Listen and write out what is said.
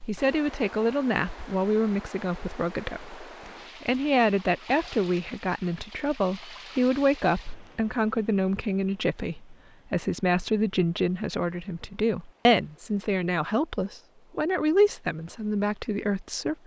He said he would take a little nap while we were mixing up with Ruggedo. And he added that after we had gotten into trouble, he would wake up and conquer the Gnome King in a jiffy, as his master the Jinjin has ordered him to do. Then, since they are now helpless, why not release them and send them back to the earth's surface?